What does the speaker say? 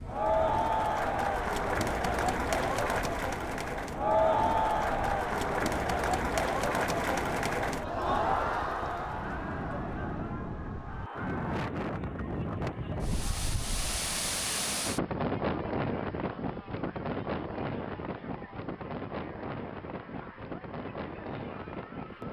(no speech)